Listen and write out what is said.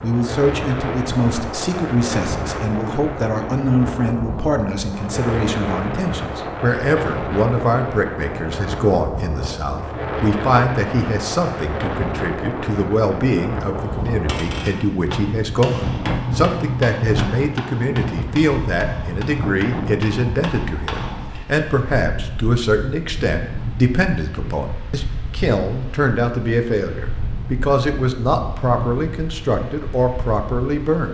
We will search into its most secret recesses and will hope that our unknown friend will pardon us in consideration of our intentions. Wherever one of our brickmakers has gone in the South, we find that he has something to contribute to the well-being of the community into which he has gone. Something that has made the community feel that, in a degree, it is indebted to him, and perhaps, to a certain extent, dependent upon him. His kiln turned out to be a failure, because it was not properly constructed or properly burned.